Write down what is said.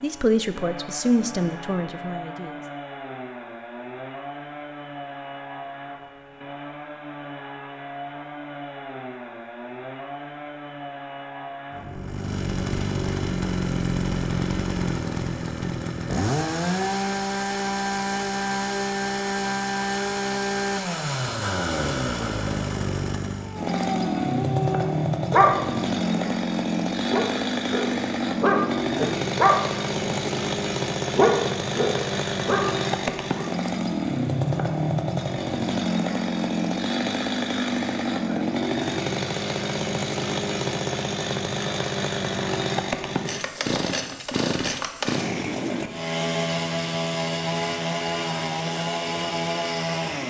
These police reports would soon stem the torrent of my ideas.